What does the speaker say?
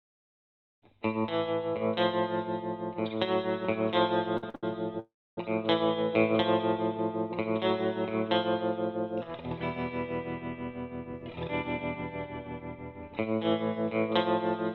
(no speech)